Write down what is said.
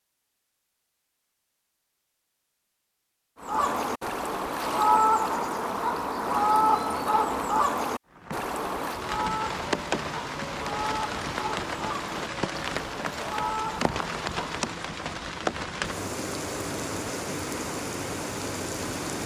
(no speech)